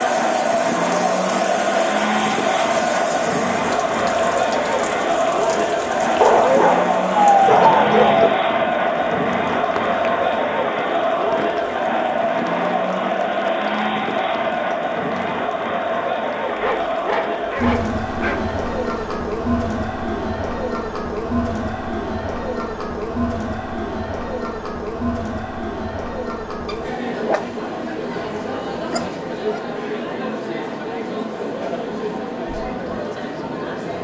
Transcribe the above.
(no speech)